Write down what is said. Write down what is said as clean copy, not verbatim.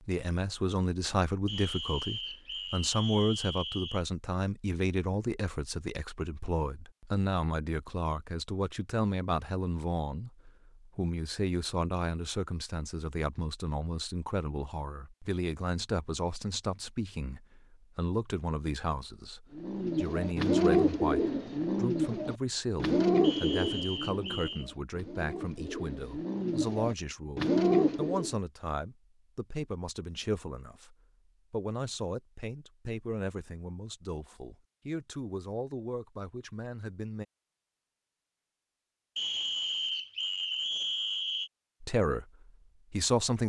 The MS was only deciphered with difficulty, and some words have up to the present time evaded all the efforts that the expert employed. And now, my dear Clark, as to what you tell me about Helen Vaughan, whom you say you saw die under circumstances of the utmost and almost incredible horror. Villiers glanced up as Austin stopped speaking, and looked at one of these houses. Geraniums, red and white, drooped from every sill, and daffodil-colored curtains were draped back from each window. It was a largish room, and once on a time, the paper must have been cheerful enough. But when I saw it, paint, paper, and everything were most doleful. Here, too, was all the work by which man had been made. Terror. He saw something